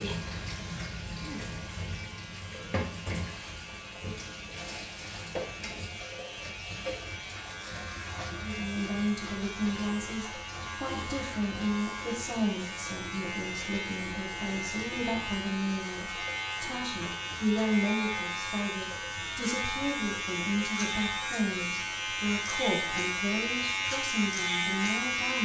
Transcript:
Going to the looking glasses, quite different, and the same as the self-hypnotist, looking into a face, only that by the moonlight. Tasha, the young Mohawk's favourite, disappeared with them into the back corners, where a cork and various dressing gowns are now abound